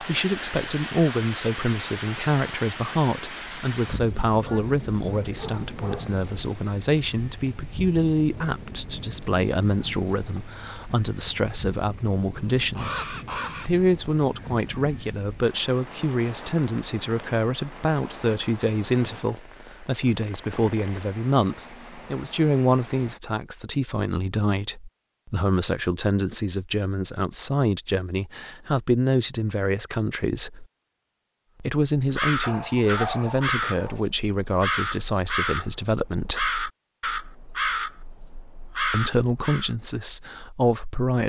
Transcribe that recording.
we should expect an organ so primitive in character as the heart, and with so powerful a rhythm already stamped upon its nervous organisation, to be peculiarly apt to display a menstrual rhythm under the stress of abnormal conditions. Periods were not quite regular, but show a curious tendency to recur at about 30 days interval, a few days before the end of every month. It was during one of these attacks that he finally died. The homosexual tendencies of Germans outside Germany have been noted in various countries. It was in his 18th year that an event occurred which he regards as decisive in his development. Internal consciousness of pariah